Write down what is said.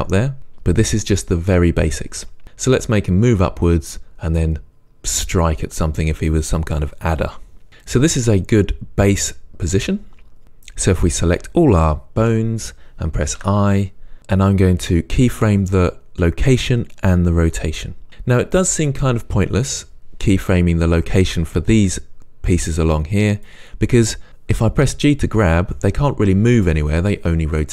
out there, but this is just the very basics. So let's make him move upwards and then strike at something if he was some kind of adder. So this is a good base position. So if we select all our bones and press I, and I'm going to keyframe the location and the rotation. Now it does seem kind of pointless keyframing the location for these pieces along here, because if I press G to grab, they can't really move anywhere, they only rotate.